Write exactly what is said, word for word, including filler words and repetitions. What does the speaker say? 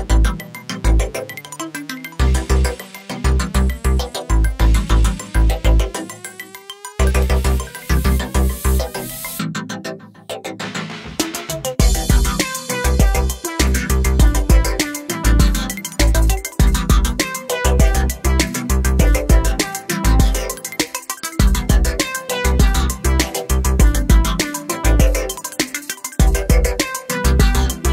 (no speech)